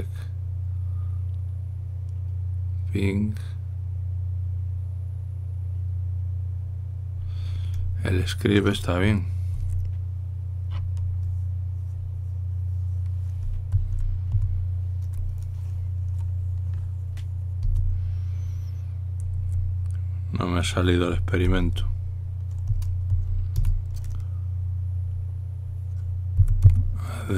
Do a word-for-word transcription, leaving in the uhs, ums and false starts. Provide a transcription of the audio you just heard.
ping, el script está bien. No me ha salido el experimento.